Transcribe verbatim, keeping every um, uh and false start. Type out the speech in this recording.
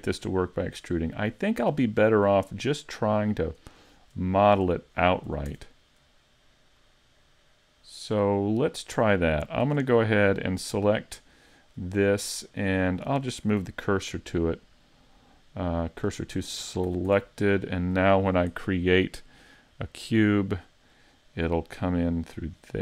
this to work by extruding. I think I'll be better off just trying to model it outright. So let's try that. I'm going to go ahead and select this, and I'll just move the cursor to it. Uh, cursor to selected, and now when I create a cube, it'll come in through there.